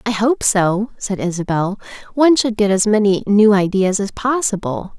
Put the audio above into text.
"I hope so," said Isabel. "One should get as many new ideas as possible."